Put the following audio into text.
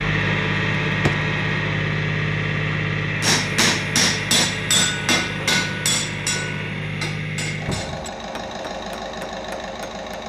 (no speech)